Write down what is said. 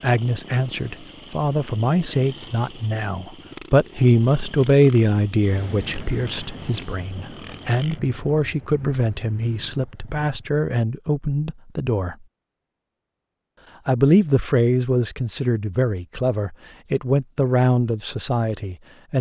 Agnes answered, "Father, for my sake, not now." But he must obey the idea which pierced his brain, and before she could prevent him he slipped past her and opened the door. I believe the phrase was considered very clever. It went the round of society, and